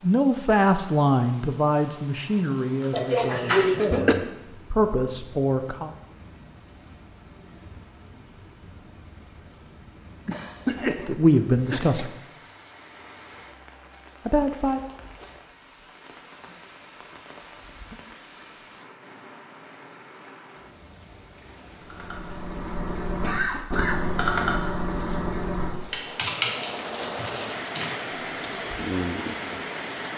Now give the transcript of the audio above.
No fast line divides machinery as regards torque, purpose, or cost. We have been discussing. About 5.